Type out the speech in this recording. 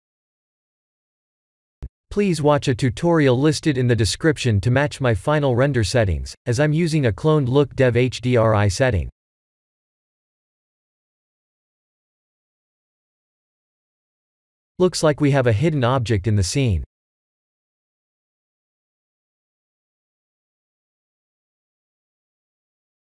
Please watch a tutorial listed in the description to match my final render settings, as I'm using a cloned Look Dev HDRI setting. Looks like we have a hidden object in the scene.